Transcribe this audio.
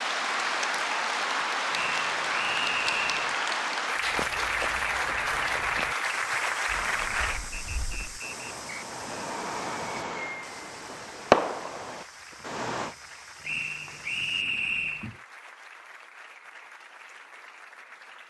(no speech)